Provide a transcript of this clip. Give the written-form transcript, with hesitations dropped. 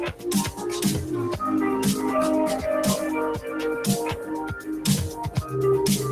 (no speech)